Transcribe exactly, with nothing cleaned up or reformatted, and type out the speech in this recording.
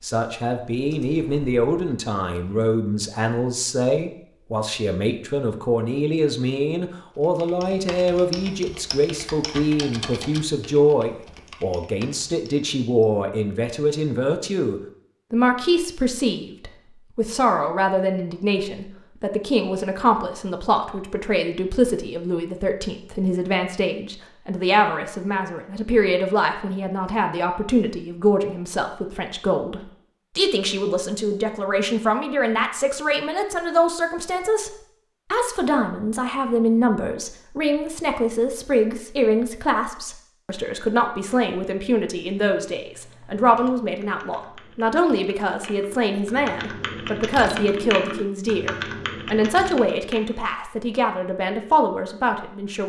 Such have been even in the olden time, Rome's annals say, while sheer matron of Cornelia's mien, or the light air of Egypt's graceful queen, profuse of joy, or gainst it did she war, inveterate in virtue. The Marquise perceived, with sorrow rather than indignation, that the king was an accomplice in the plot which betrayed the duplicity of Louis the Thirteenth in his advanced age, and the avarice of Mazarin at a period of life when he had not had the opportunity of gorging himself with French gold. Do you think she would listen to a declaration from me during that six or eight minutes under those circumstances? As for diamonds, I have them in numbers. Rings, necklaces, sprigs, earrings, clasps. Foresters could not be slain with impunity in those days, and Robin was made an outlaw, not only because he had slain his man, but because he had killed the king's deer. And in such a way it came to pass that he gathered a band of followers about him in